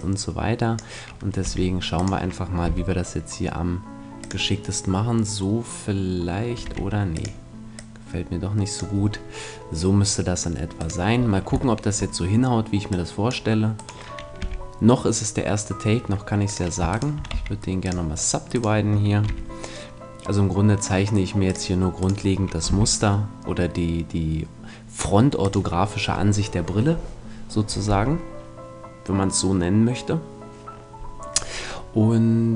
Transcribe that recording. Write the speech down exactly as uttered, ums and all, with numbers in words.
und so weiter. Und deswegen schauen wir einfach mal, wie wir das jetzt hier am geschicktesten machen. So vielleicht oder nee. Gefällt mir doch nicht so gut. So müsste das in etwa sein. Mal gucken, ob das jetzt so hinhaut, wie ich mir das vorstelle. Noch ist es der erste Take, noch kann ich es ja sagen. Ich würde den gerne nochmal subdividen hier. Also im Grunde zeichne ich mir jetzt hier nur grundlegend das Muster oder die, die frontorthografische Ansicht der Brille sozusagen, wenn man es so nennen möchte. Und